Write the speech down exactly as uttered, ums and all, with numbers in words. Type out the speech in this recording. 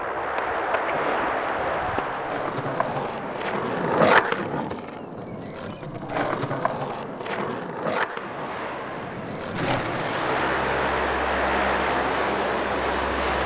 (no speech)